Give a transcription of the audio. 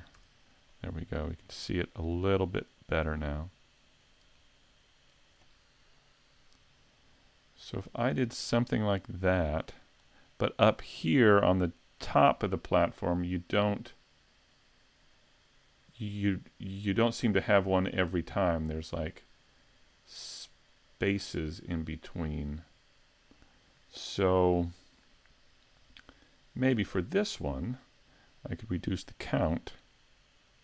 There we go. We can see it a little bit better now. So if I did something like that, but up here on the top of the platform, you don't seem to have one every time. There's like spaces in between. So maybe for this one, I could reduce the count